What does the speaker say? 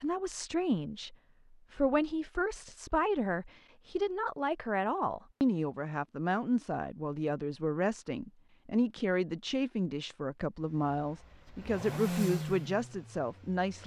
and that was strange, for when he first spied her, he did not like her at all. Over half the mountainside while the others were resting, and he carried the chafing dish for a couple of miles because it refused to adjust itself nicely